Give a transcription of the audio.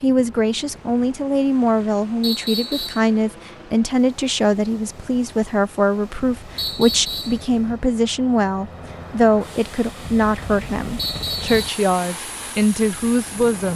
He was gracious only to Lady Morville, whom he treated with kindness, intended to show that he was pleased with her for a reproof which became her position well, though it could not hurt him. Churchyard, into whose bosom